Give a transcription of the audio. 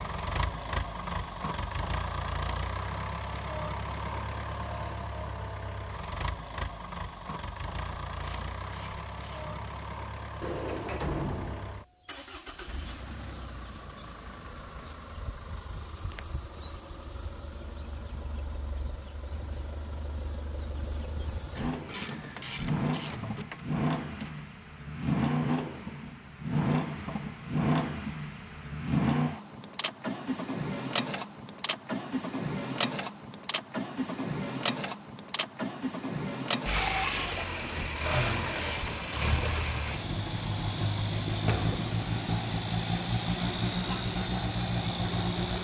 (no speech)